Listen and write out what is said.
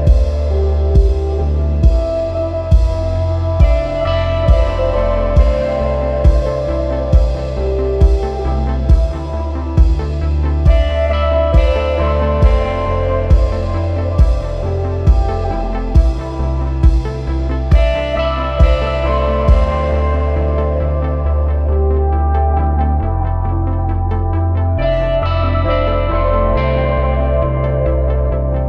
(no speech)